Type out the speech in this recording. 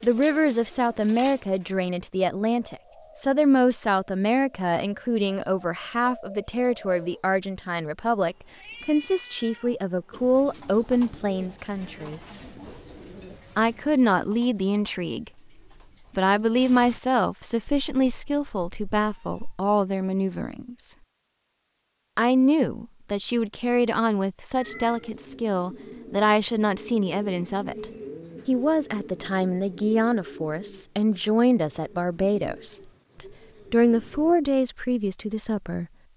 The rivers of South America drain into the Atlantic. Southernmost South America, including over half of the territory of the Argentine Republic, consists chiefly of a cool, open plains country. I could not lead the intrigue, but I believe myself sufficiently skillful to baffle all their maneuverings. I knew that she would carry it on with such delicate skill that I should not see any evidence of it. He was at the time in the Guiana forests and joined us at Barbados. During the 4 days previous to the supper,